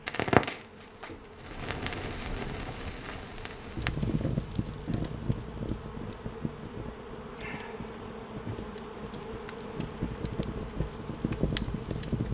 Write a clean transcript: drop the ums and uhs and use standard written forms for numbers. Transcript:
(no speech)